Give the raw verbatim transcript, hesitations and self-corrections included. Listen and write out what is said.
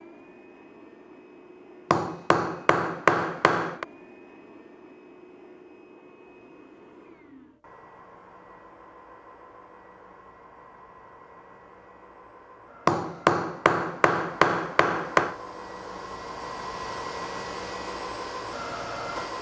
(no speech)